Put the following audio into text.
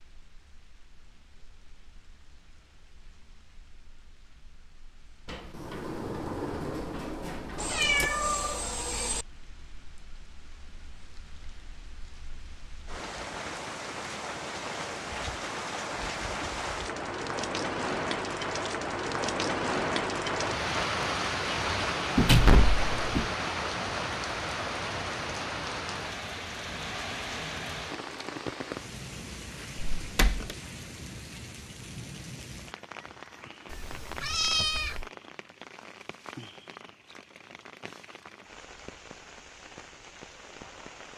(no speech)